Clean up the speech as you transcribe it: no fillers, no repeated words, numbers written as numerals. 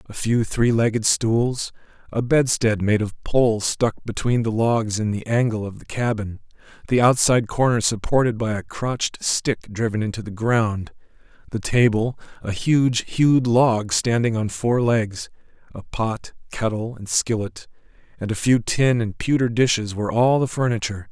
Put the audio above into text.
a few three-legged stools, a bedstead made of poles stuck between the logs in the angle of the cabin, the outside corner supported by a crotched stick driven into the ground, the table, a huge hewed log standing on 4 legs, a pot, kettle, and skillet, and a few tin and pewter dishes were all the furniture.